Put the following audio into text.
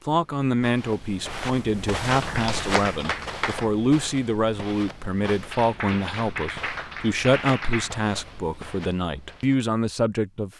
Clock on the mantelpiece pointed to 11:30 before Lucy the Resolute permitted Falkland the Helpless to shut up his task book for the night. Views on the subject of